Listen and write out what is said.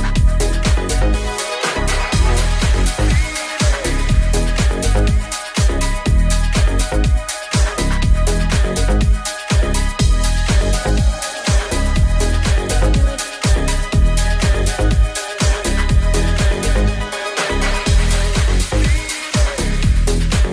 (no speech)